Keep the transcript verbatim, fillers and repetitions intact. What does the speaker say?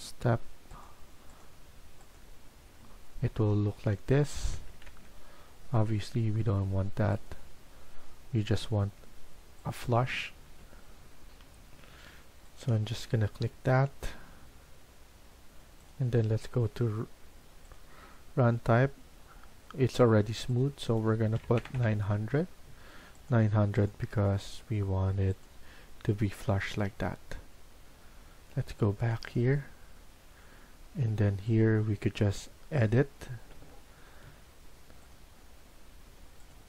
step, it will look like this. Obviously we don't want that, we just want a flush. So I'm just gonna click that, and then let's go to run type. It's already smooth, so we're gonna put nine hundred nine hundred because we want it to be flush like that. Let's go back here, and then here we could just edit,